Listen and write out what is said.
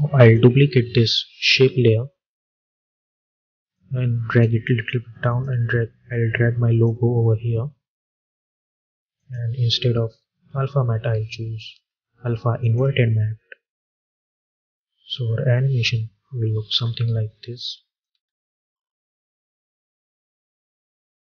I'll duplicate this shape layer and drag it a little bit down, and I'll drag my logo over here, and instead of alpha matte I'll choose alpha inverted matte. So our animation will look something like this.